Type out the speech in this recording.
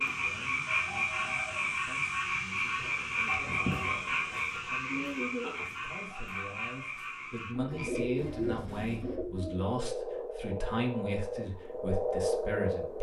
With money saved in that way was lost through time wasted with dispirited